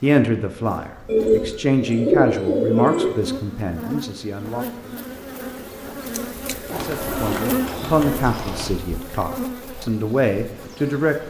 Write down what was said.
He entered the flyer, exchanging casual remarks with his companions as he unlocked set the pointer upon the capital city of Kar, and away to direct